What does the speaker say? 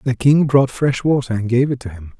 The king brought fresh water and gave it to him.